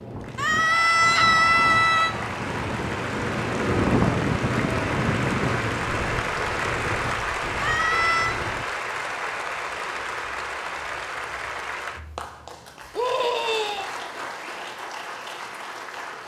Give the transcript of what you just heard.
(no speech)